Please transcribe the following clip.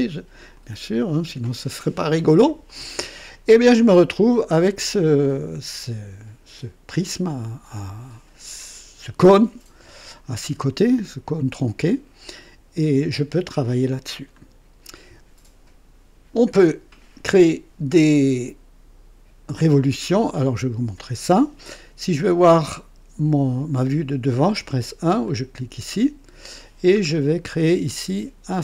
bien sûr, hein, sinon ce ne serait pas rigolo. Eh bien, je me retrouve avec ce prisme, ce cône à 6 côtés, ce cône tronqué, et je peux travailler là-dessus. On peut créer des révolutions. Alors, je vais vous montrer ça. Si je vais voir ma vue de devant, je presse 1, ou je clique ici, et je vais créer ici un